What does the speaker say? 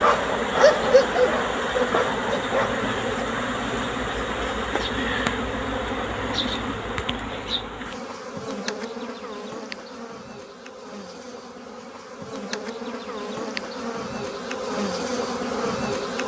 (no speech)